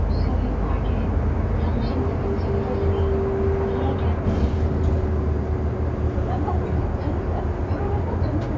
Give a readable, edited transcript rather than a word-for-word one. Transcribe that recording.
(no speech)